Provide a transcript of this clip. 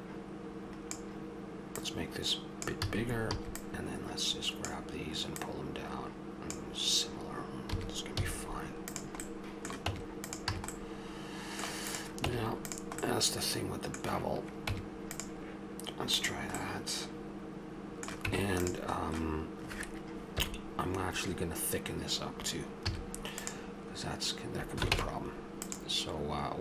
Let's make this a bit bigger, and then let's just grab these and pull them down. Similar. It's gonna be fine. Now, that's the thing with the bevel. Let's try that. And I'm actually gonna thicken this up too, because that can be a problem. So